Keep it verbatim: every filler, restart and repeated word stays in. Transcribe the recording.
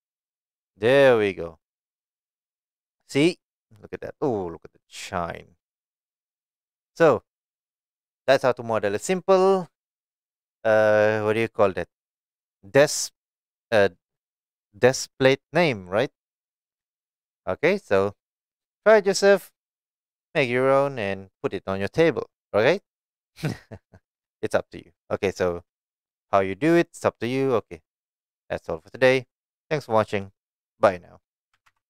There we go. See? Look at that. Oh, look at the shine. So, that's how to model a simple, uh, what do you call that? Desk, uh, desk plate name, right? Okay, so try it yourself, make your own, and put it on your table, right? It's up to you. Okay, so how you do it, it's up to you. Okay, that's all for today. Thanks for watching. Bye now.